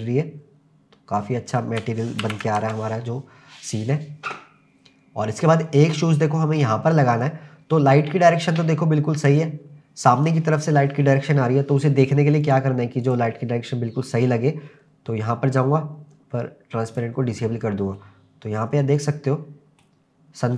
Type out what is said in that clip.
रही है। तो काफ़ी अच्छा मटेरियल बन के आ रहा है हमारा जो सील है। और इसके बाद एक शूज़ देखो हमें यहाँ पर लगाना है। तो लाइट की डायरेक्शन तो देखो बिल्कुल सही है, सामने की तरफ से लाइट की डायरेक्शन आ रही है। तो उसे देखने के लिए क्या करना है कि जो लाइट की डायरेक्शन बिल्कुल सही लगे, तो यहाँ पर जाऊँगा पर ट्रांसपेरेंट को डिसेबल कर दूँगा। तो यहाँ पे आप देख सकते हो सन